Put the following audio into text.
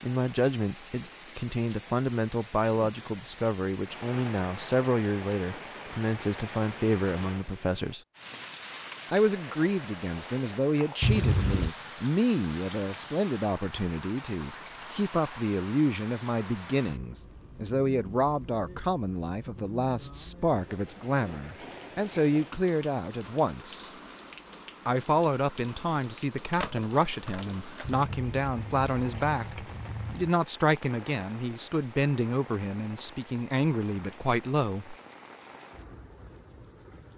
In my judgment, it contained a fundamental biological discovery which only now, several years later, commences to find favor among the professors. I was aggrieved against him as though he had cheated me of a splendid opportunity to keep up the illusion of my beginnings, as though he had robbed our common life of the last spark of its glamour. And so you cleared out at once. I followed up in time to see the captain rush at him and knock him down flat on his back. He did not strike him again. He stood bending over him and speaking angrily but quite low.